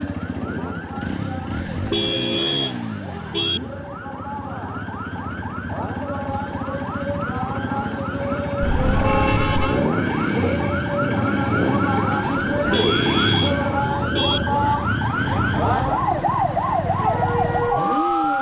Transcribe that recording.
(no speech)